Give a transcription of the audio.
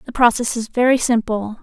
The process is very simple.